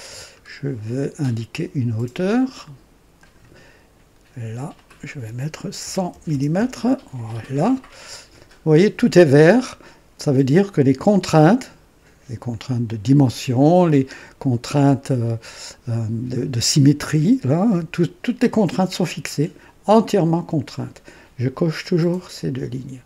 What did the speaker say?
Je vais indiquer une hauteur. Là, je vais mettre 100 mm. Voilà. Vous voyez, tout est vert. Ça veut dire que les contraintes de dimension, les contraintes de symétrie, là, toutes les contraintes sont fixées, entièrement contraintes. Je coche toujours ces deux lignes.